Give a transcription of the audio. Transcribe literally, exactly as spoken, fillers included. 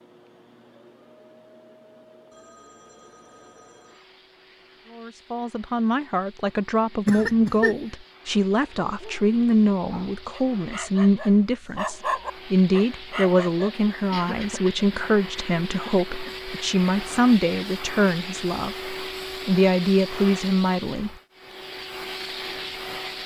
Yours falls upon my heart like a drop of molten gold. She left off treating the gnome with coldness and indifference. Indeed, there was a look in her eyes which encouraged him to hope that she might some day return his love, and the idea pleased him mightily.